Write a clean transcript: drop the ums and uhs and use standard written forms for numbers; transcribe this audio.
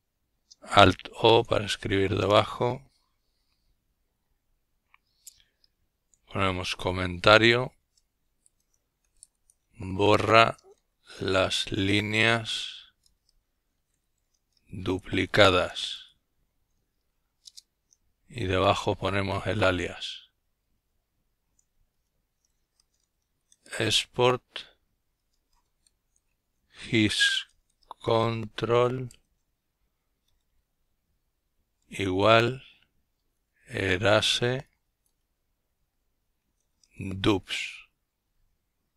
Alt O para escribir debajo. Ponemos comentario. Borra las líneas duplicadas. Y debajo ponemos el alias. Export his control igual erase dubs.